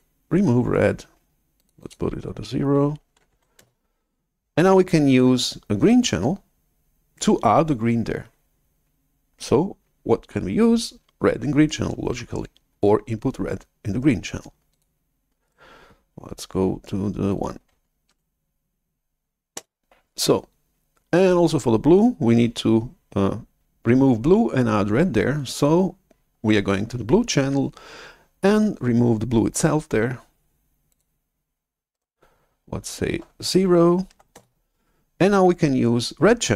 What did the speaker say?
remove red. Let's put it at a 0. And now we can use a green channel to add the green there. So what can we use? Red and green channel logically, or input red in the green channel. Let's go to the 1. So, and also for the blue, we need to remove blue and add red there. So we are going to the blue channel and remove the blue itself there. Let's say 0. And now we can use red channel.